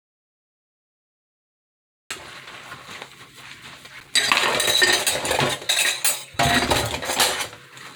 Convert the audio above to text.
(no speech)